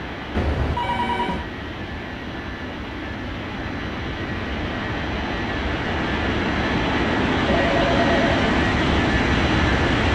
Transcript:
(no speech)